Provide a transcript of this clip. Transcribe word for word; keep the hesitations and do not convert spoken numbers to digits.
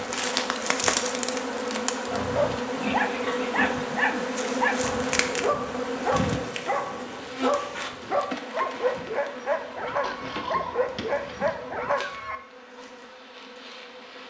(no speech)